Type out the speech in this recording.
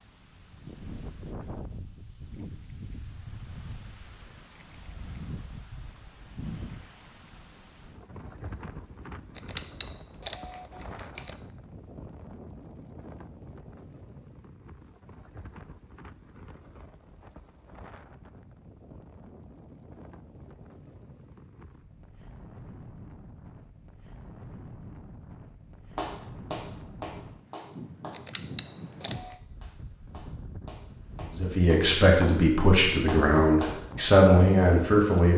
As if he expected to be pushed to the ground. Suddenly and fearfully